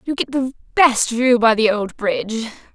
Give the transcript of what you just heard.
You get the best view by the old bridge.